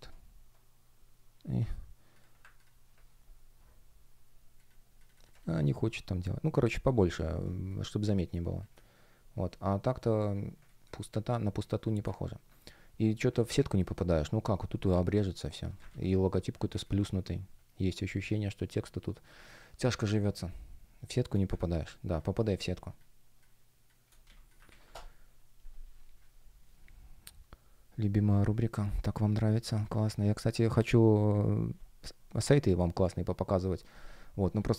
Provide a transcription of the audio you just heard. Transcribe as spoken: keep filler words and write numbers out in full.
И... А, не хочет там делать. Ну, короче, побольше, чтобы заметнее было. Вот. А так-то пустота на пустоту не похожа. И что-то в сетку не попадаешь. Ну как, вот тут обрежется все. И логотип какой-то сплюснутый. Есть ощущение, что тексту тут тяжко живется. В сетку не попадаешь. Да, попадай в сетку. Любимая рубрика. Так вам нравится? Классно. Я, кстати, хочу сайты вам классные попоказывать. Вот, ну просто